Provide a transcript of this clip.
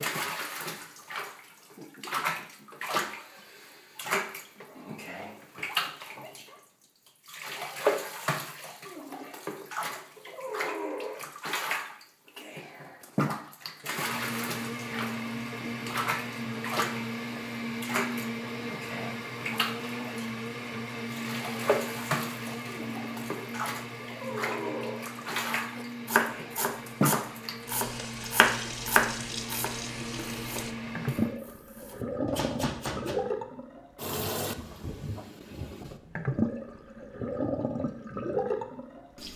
(no speech)